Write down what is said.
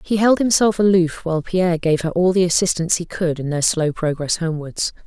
He held himself aloof while Pierre gave her all the assistance he could in their slow progress homewards.